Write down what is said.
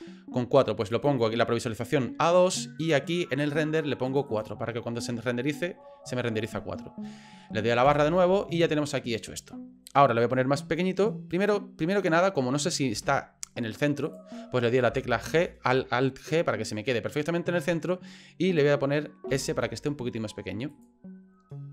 Con 4 pues lo pongo aquí en la previsualización a 2 y aquí en el render le pongo 4 para que cuando se renderice, se me renderiza 4. Le doy a la barra de nuevo y ya tenemos aquí hecho esto. Ahora le voy a poner más pequeñito. Primero que nada, como no sé si está en el centro, pues le doy a la tecla G, Alt G para que se me quede perfectamente en el centro y le voy a poner S para que esté un poquitín más pequeño.